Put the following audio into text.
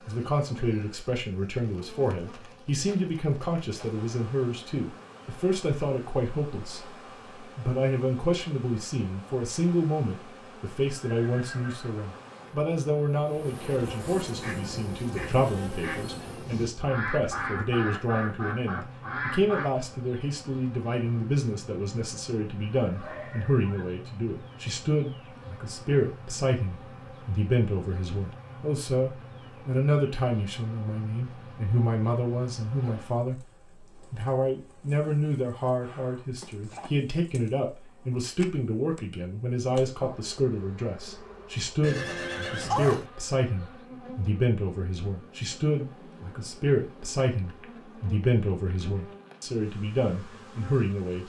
As the concentrated expression returned to his forehead, he seemed to become conscious that it was in hers too. At first I thought it quite hopeless, but I have unquestionably seen, for a single moment, the face that I once knew so well. But as there were not only carriage and horses to be seen to, but travelling papers, and as time pressed, for the day was drawing to an end, it came at last to their hastily dividing the business that was necessary to be done, and hurrying away to do it. She stood like a spirit beside him, and he bent over his wound. "Oh, sir, at another time you shall know my name, and who my mother was, and who my father, and how I never knew their hard history." He had taken it up, and was stooping to work again, when his eyes caught the skirt of her dress. She stood like a spirit beside him, and he bent over his work. She stood like a spirit beside him, and he bent over his work. Necessary to be done, and hurrying away to